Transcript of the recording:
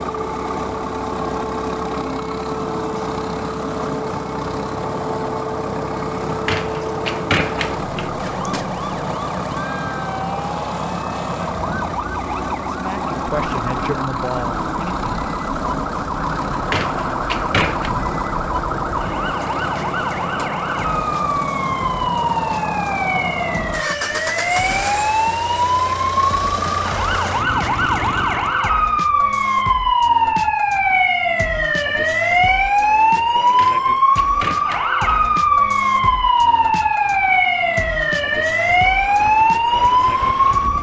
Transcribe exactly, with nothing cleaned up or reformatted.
Question had driven the ball.